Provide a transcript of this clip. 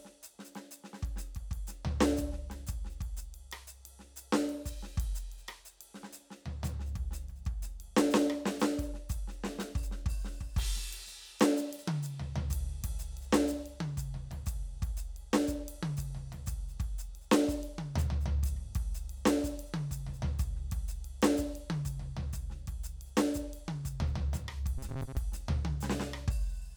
(no speech)